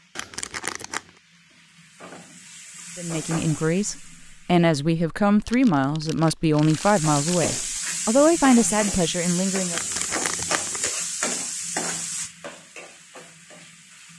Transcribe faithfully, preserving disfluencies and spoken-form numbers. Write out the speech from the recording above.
Been making inquiries, and as we have come three miles, it must be only five miles away. Although I find a sad pleasure in lingering up.